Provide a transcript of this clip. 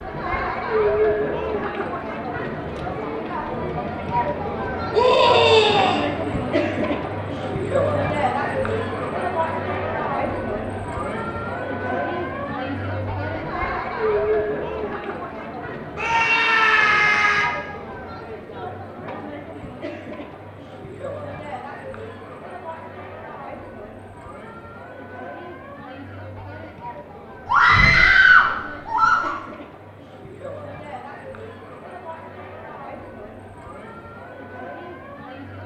(no speech)